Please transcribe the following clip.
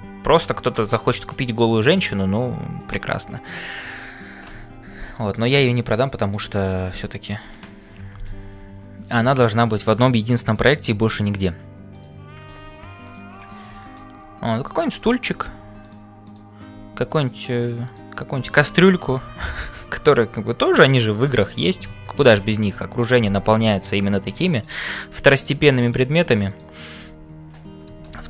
просто кто-то захочет купить голую женщину, ну, прекрасно. Вот, но я ее не продам, потому что все-таки она должна быть в одном единственном проекте и больше нигде. Ну, какой-нибудь стульчик, какую-нибудь кастрюльку, которая как бы тоже, они же в играх есть, куда же без них, окружение наполняется именно такими второстепенными предметами.